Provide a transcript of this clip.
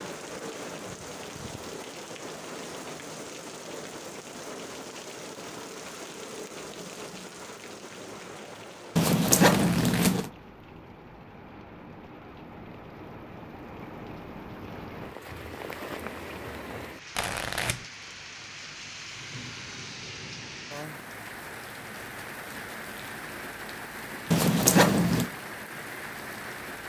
(no speech)